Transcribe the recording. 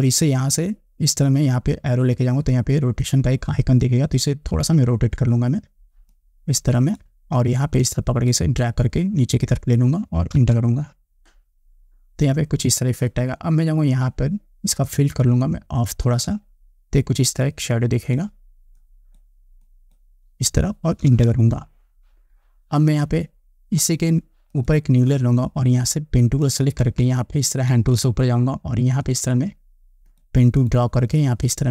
इसे यहाँ से इस तरह मैं यहाँ पे एरो लेके जाऊँगा तो यहाँ पे रोटेशन का एक आइकन दिखेगा, तो इसे थोड़ा सा मैं रोटेट कर लूँगा मैं इस तरह में, और यहाँ पे इस तरह पकड़ के इसे ड्रैग करके नीचे की तरफ ले लूँगा और इंटर करूँगा तो यहाँ पे कुछ इस तरह इफेक्ट आएगा। अब मैं जाऊँगा यहाँ पर इसका फिल कर लूँगा मैं ऑफ थोड़ा सा, तो कुछ इस तरह एक शेडो दिखेगा इस तरह और इंटर करूँगा। अब मैं यहाँ पे इसी के ऊपर एक न्यू लेयर लूँगा और यहाँ से पेन टूल को सेलेक्ट करके यहाँ पे इस तरह हैंड टूल से ऊपर जाऊँगा और यहाँ पे इस तरह मैं पेन टूल ड्रॉ करके यहाँ पे इस तरह